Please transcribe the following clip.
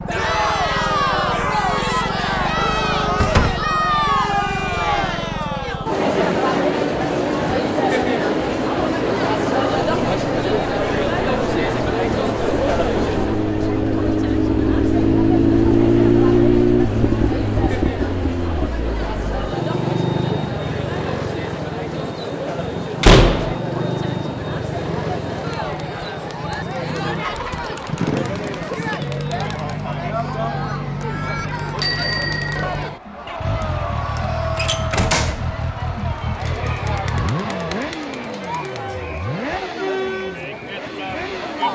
(no speech)